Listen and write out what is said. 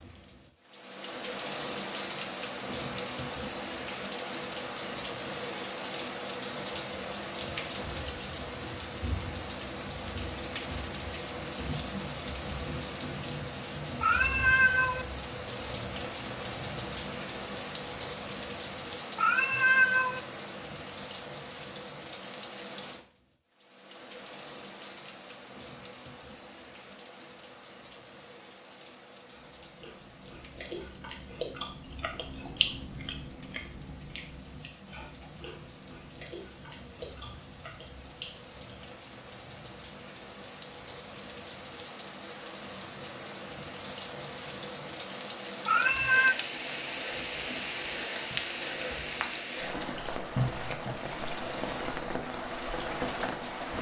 (no speech)